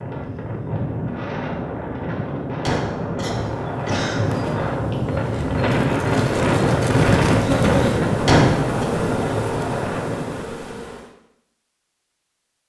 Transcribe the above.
(no speech)